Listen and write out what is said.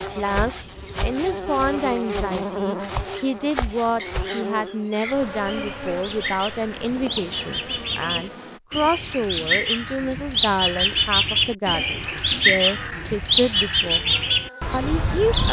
At last, in his fond anxiety, he did what he had never done before without an invitation, and crossed over into Mrs. Garland's half of the garden, till he stood before her.